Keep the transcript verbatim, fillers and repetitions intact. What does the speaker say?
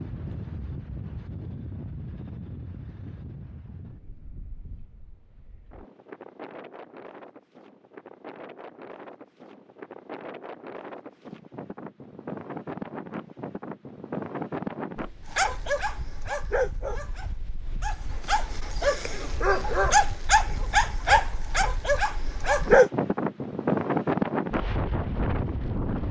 (no speech)